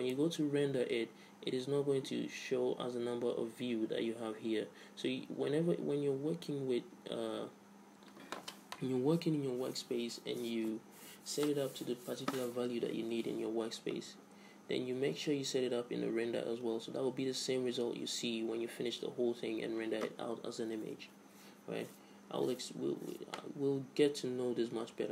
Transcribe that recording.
When you go to render it, it is not going to show as a number of view that you have here. So when you're working with you're working in your workspace and you set it up to the particular value that you need in your workspace, then you make sure you set it up in the render as well, so that will be the same result you see when you finish the whole thing and render it out as an image, right? We'll get to know this much better